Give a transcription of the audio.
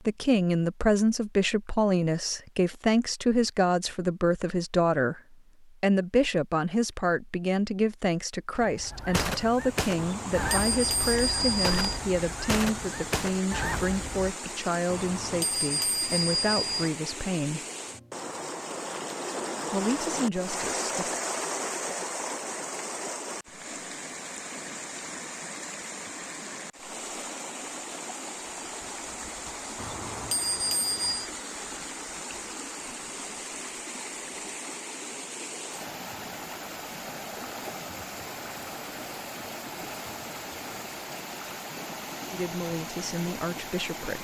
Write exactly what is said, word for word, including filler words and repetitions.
The king, in the presence of Bishop Paulinus, gave thanks to his gods for the birth of his daughter, and the bishop, on his part, began to give thanks to Christ, and to tell the king that by his prayers to him he had obtained that the queen should bring forth the child in safety, and without grievous pain. Melita's injustice. Mellitus in the archbishopric.